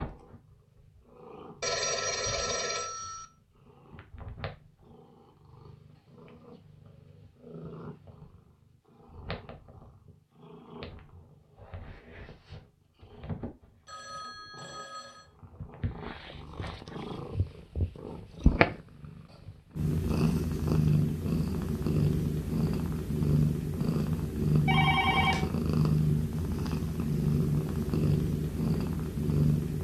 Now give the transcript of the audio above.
(no speech)